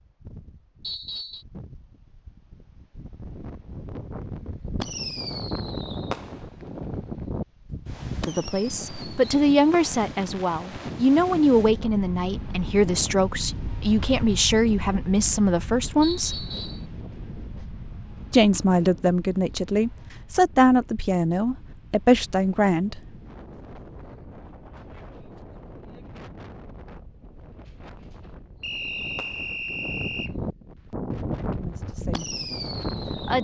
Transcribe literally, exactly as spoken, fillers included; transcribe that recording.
Of the place, but to the younger set as well. You know when you awaken in the night and hear the strokes, you can't be sure you haven't missed some of the first ones? Jane smiled at them good-naturedly, sat down at the piano, a Bechstein grand.